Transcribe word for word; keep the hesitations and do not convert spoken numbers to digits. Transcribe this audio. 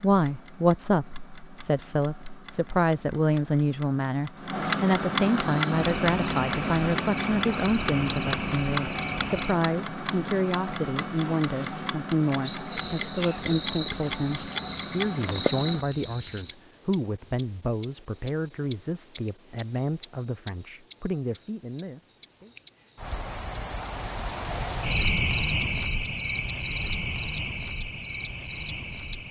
"Why, what's up?" said Philip, surprised at William's unusual manner, and at the same time rather gratified to find a reflection of his own feelings about Kinraid. Surprise and curiosity and wonder, nothing more, as Philip's instinct told him. Here he was joined by the archers, who with bent bows prepared to resist the advance of the French. Putting their feet in this, they...